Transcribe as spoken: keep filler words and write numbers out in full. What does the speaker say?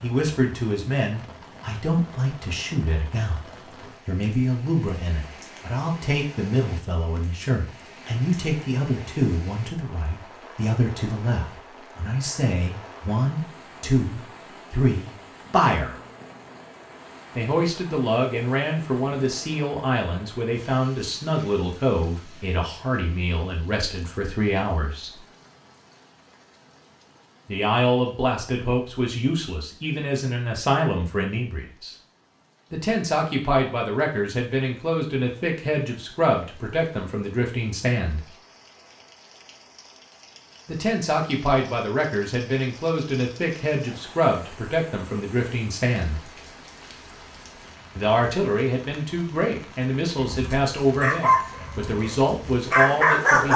He whispered to his men, "I don't like to shoot at a gown. There may be a lubra in it, but I'll take the middle fellow in the shirt, and you take the other two, one to the right, the other to the left. When I say one, two, three, fire!" They hoisted the lug and ran for one of the seal islands, where they found a snug little cove, ate a hearty meal, and rested for three hours. The Isle of Blasted Hopes was useless, even as an asylum for inebriates. The tents occupied by the wreckers had been enclosed in a thick hedge of scrub to protect them from the drifting sand. The tents occupied by the wreckers had been enclosed in a thick hedge of scrub to protect them from the drifting sand. The artillery had been too great, and the missiles had passed overhead, but the result was all that could be